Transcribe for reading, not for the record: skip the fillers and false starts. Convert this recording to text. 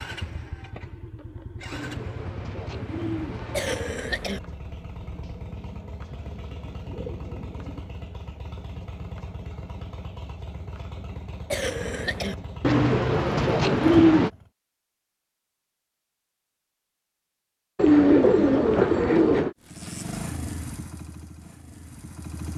(no speech)